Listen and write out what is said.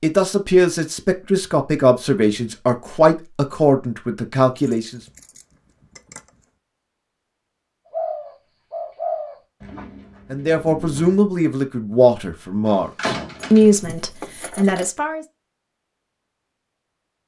It thus appears that spectroscopic observations are quite accordant with the calculations. And therefore presumably of liquid water from Mars. Amusement, and that as far as